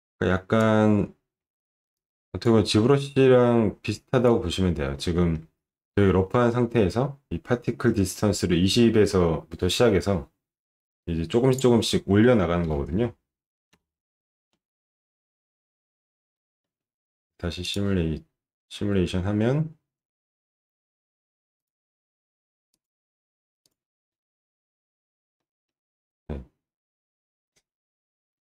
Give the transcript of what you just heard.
약간 어떻게 보면 지브러시랑 비슷하다고 보시면 돼요. 지금 그 러프한 상태에서 이 파티클 디스턴스를 20에서부터 시작해서 이제 조금씩 올려 나가는 거거든요. 다시 시뮬레이션 하면